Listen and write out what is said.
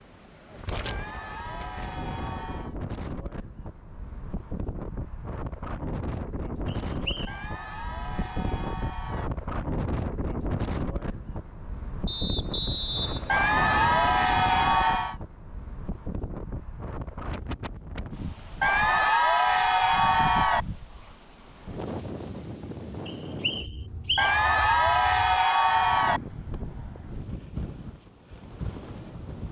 (no speech)